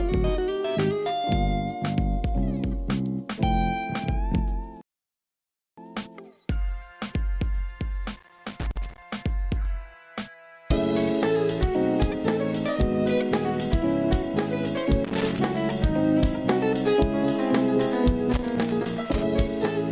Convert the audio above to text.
(no speech)